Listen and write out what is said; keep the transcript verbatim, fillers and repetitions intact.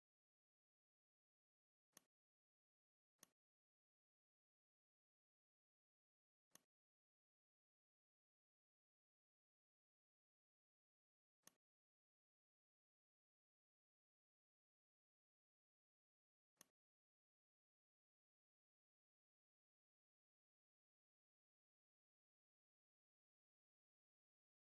(no speech)